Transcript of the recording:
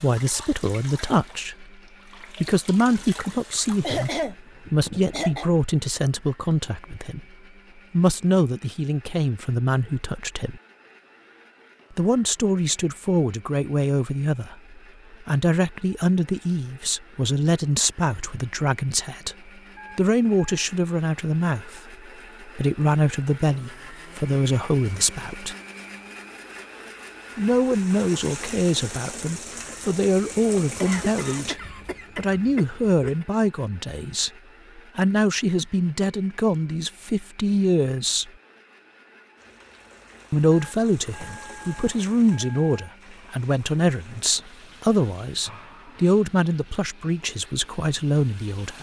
Why the spittle and the touch? Because the man who could not see him must yet be brought into sensible contact with him, must know that the healing came from the man who touched him. The one story stood forward a great way over the other, and directly under the eaves was a leaden spout with a dragon's head. The rainwater should have run out of the mouth, but it ran out of the belly, for there was a hole in the spout. No one knows or cares about them, for they are all of them buried. But I knew her in bygone days, and now she has been dead and gone these 50 years. An old fellow to him, who put his rooms in order, and went on errands. Otherwise, the old man in the plush breeches was quite alone in the old house.